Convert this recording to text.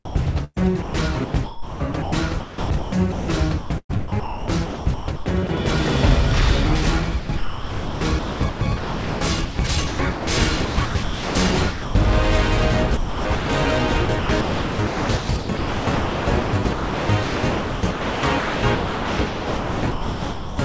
(no speech)